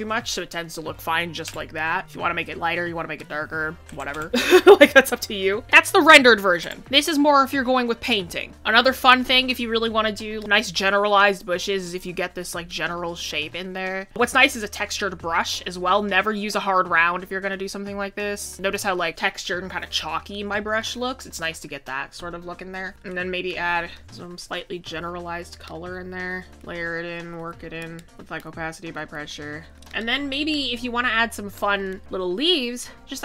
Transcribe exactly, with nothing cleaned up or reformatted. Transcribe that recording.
too much, so it tends to look fine just like that. If you want to make it lighter, you want to make it darker, whatever. Like, that's up to you. That's the rendered version. This is more if you're going with painting. Another fun thing, if you really want to do nice generalized bushes, is if you get this like general shape in there. What's nice is a textured brush as well. Never use a hard round if you're gonna do something like this. Notice how like textured and kind of chalky my brush looks. It's nice to get that sort of look in there. And then maybe add some slightly generalized color in there. Layer it in, work it in with like opacity by pressure. And then maybe if you want to add some fun little leaves, just